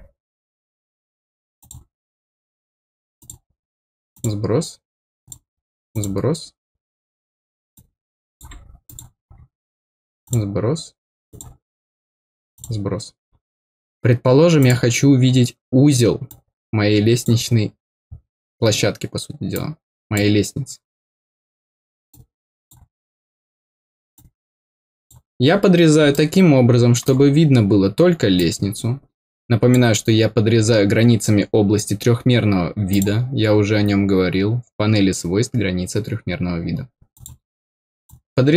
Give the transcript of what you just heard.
Сброс. Сброс. Сброс. Сброс. Предположим, я хочу увидеть узел моей лестничной площадки, по сути дела, моей лестницы. Я подрезаю таким образом, чтобы видно было только лестницу. Напоминаю, что я подрезаю границами области трехмерного вида. Я уже о нем говорил. В панели свойств граница трехмерного вида.